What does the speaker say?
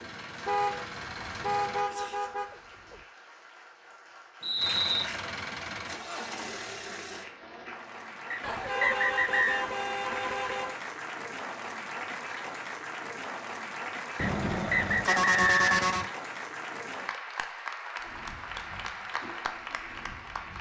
(no speech)